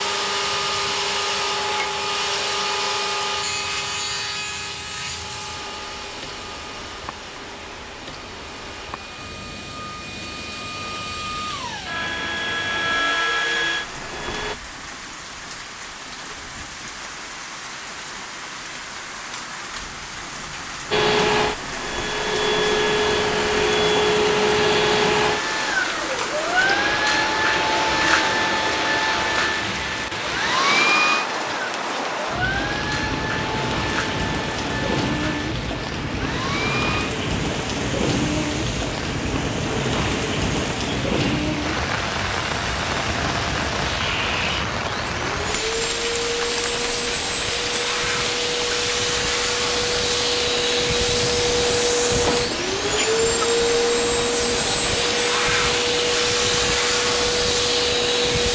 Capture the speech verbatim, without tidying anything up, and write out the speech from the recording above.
(no speech)